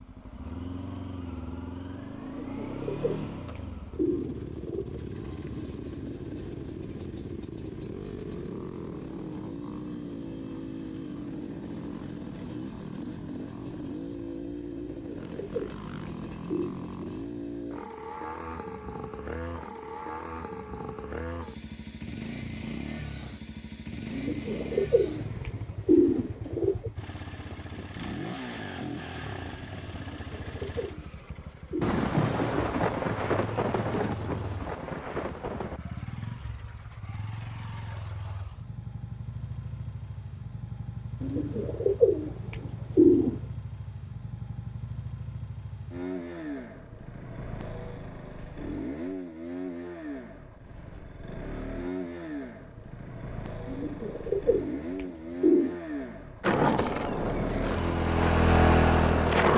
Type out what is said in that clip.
(no speech)